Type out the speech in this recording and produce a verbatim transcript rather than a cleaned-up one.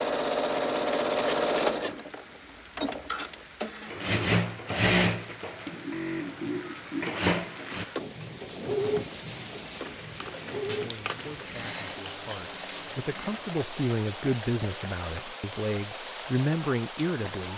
With a comfortable feeling of good business about it, his legs, remembering irritably